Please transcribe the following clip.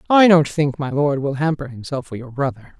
I don't think my lord will hamper himself for your brother.